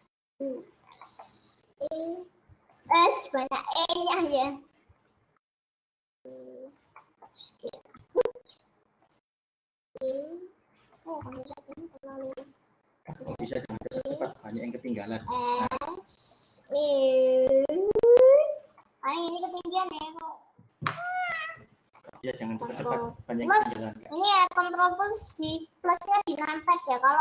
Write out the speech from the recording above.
S banyak E-nya aja. Kalau bisa cepat, banyak yang ketinggalan. S, ini ketinggian ya kok. Ya jangan cepat-cepat, banyak yang ketinggalan. Ini ya kontrol plus di plusnya di numpad ya. Kalau